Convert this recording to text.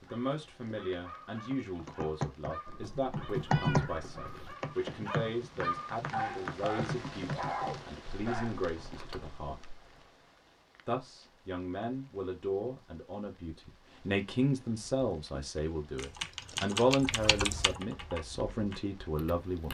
The most familiar and usual cause of love is that which comes by sight, which conveys those admirable rays of beauty and pleasing graces to the heart. Thus young men will adore and honour beauty. Nay, kings themselves, I say, will do it, and voluntarily submit their sovereignty to a lovely woman.